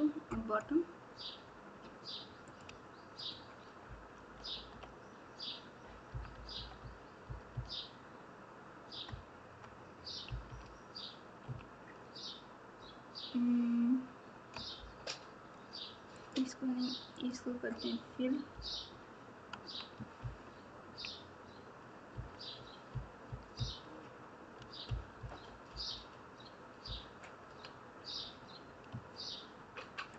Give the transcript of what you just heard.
and bottom. इसको करते हैं फिल।